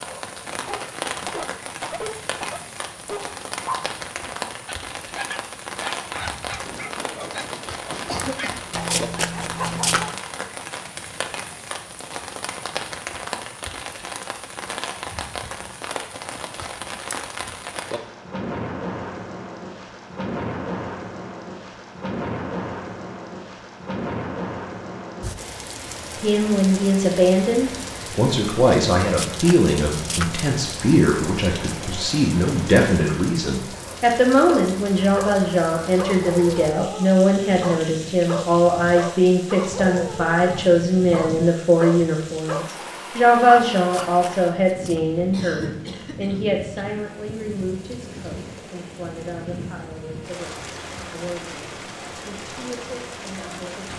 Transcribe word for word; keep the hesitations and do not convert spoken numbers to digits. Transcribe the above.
Him when he is abandoned? Once or twice I had a feeling of intense fear for which I could perceive no definite reason. At the moment when Jean Valjean entered the Rue Del, no one had noticed him, all eyes being fixed on the five chosen men in the four uniforms. Jean Valjean also had seen and heard, and he had silently removed his coat and flung it on the pile with the rest.